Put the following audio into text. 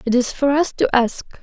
It is for us to ask,